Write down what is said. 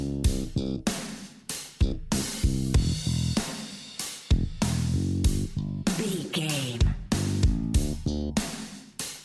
(no speech)